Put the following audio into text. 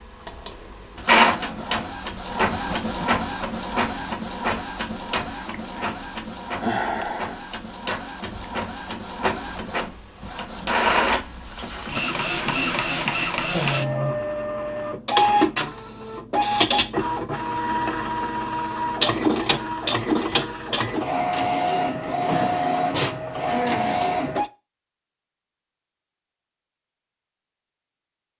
(no speech)